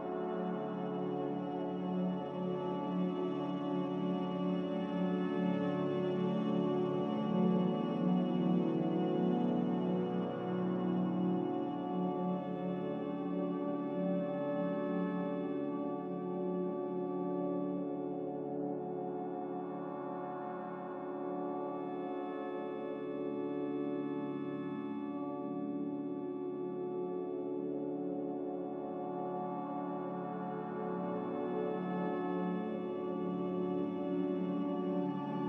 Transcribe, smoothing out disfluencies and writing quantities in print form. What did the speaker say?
(no speech)